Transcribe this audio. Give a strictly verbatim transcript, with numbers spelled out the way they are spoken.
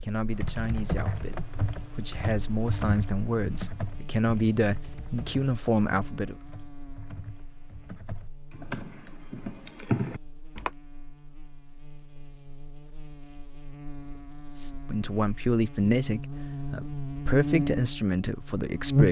cannot be the Chinese alphabet, which has more signs than words. It cannot be the cuneiform alphabet. Into one purely phonetic, uh, perfect instrument for the expression.